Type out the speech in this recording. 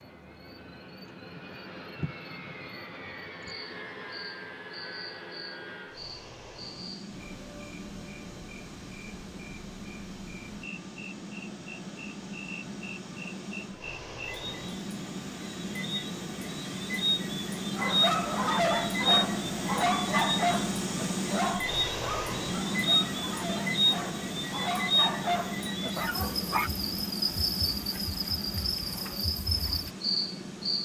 (no speech)